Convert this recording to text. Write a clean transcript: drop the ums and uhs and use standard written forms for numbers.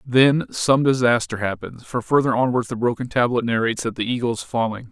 Then, some disaster happens, for further onwards the broken tablet narrates that the eagle is falling.